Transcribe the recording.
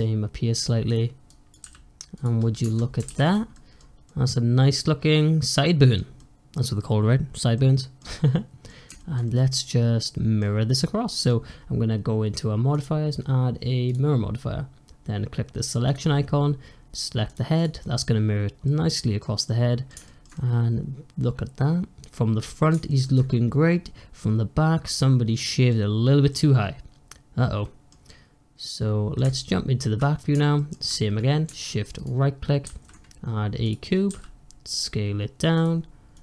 same appear slightly. And would you look at that? That's a nice looking sideburn. That's what they're called, right? Sideburns. And let's just mirror this across. So I'm going to go into our modifiers and add a mirror modifier. Then click the selection icon, select the head. That's going to mirror it nicely across the head. And look at that. From the front, he's looking great. From the back, somebody shaved a little bit too high. Uh-oh. So let's jump into the back view now. Same again, shift right click, add a cube, scale it down,